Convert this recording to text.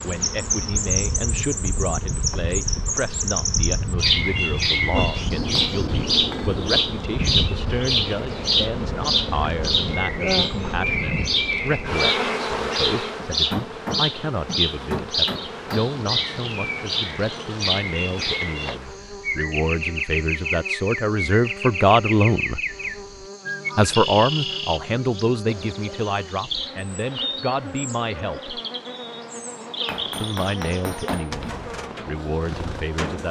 When equity may and should be brought into play, press not the utmost rigor of the law against the guilty, for the reputation of the stern judge stands not higher than that of the compassionate. Recollect, Sancho, said the Duke, I cannot give a bill of heaven, no, not so much as the breadth of my nail to anyone. Rewards and favors of that sort are reserved for God alone. As for arms, I'll handle those they give me till I drop, and then God be my help. My nail to anyone. Rewards and favors of that